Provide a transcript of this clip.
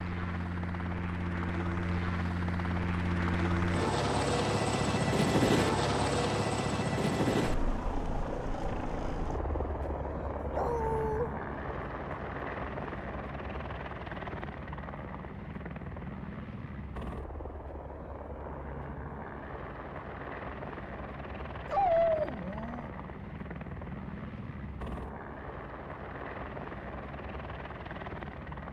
(no speech)